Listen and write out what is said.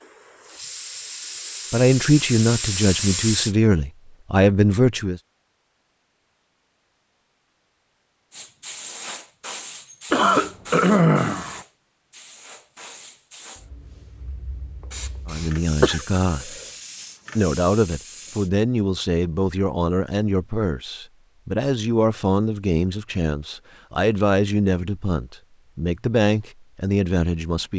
But I entreat you not to judge me too severely. I have been virtuous. I'm in the eyes of God. No doubt of it, for then you will save both your honor and your purse. But as you are fond of games of chance, I advise you never to punt. Make the bank, and the advantage must be